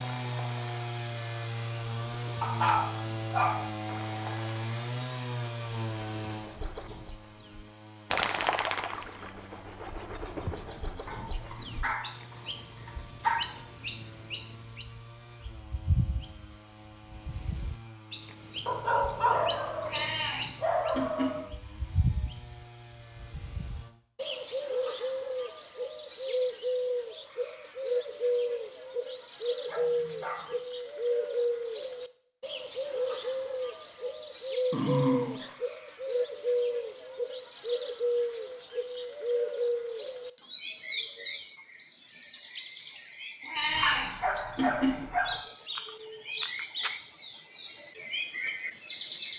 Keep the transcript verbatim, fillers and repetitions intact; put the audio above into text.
(no speech)